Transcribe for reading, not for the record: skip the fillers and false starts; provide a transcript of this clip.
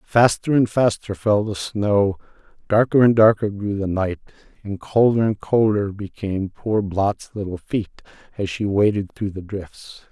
Faster and faster fell the snow, darker and darker grew the night, and colder became poor Blot's little feet as she waded through the drifts.